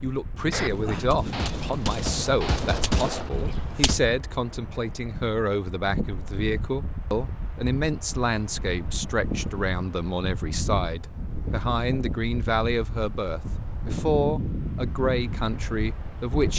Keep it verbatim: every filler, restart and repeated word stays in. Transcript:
"You look prettier with it off. Upon my soul, if that's possible," he said, contemplating her over the back of the vehicle. An immense landscape stretched around them on every side. Behind, the green valley of her birth. Before, a grey country of which